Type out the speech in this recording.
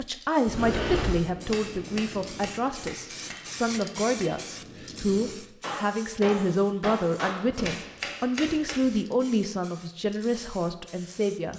Such eyes might fitly have told the grief of Adrastus, son of Gordias, who, having slain his own brother, unwitting slew the only son of his generous host and saviour.